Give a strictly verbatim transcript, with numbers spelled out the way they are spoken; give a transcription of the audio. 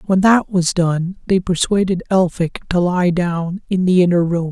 When that was done, they persuaded Elphick to lie down in the inner room.